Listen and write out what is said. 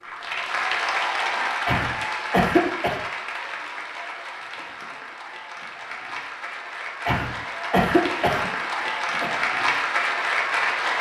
(no speech)